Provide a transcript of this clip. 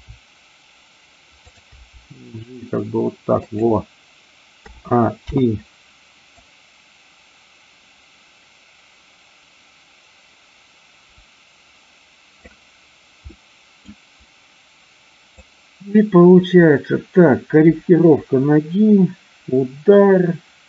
Как бы вот так, во. И получается так, корректировка ноги, удар.